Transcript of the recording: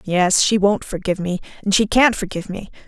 Yes, she won't forgive me, and she can't forgive me,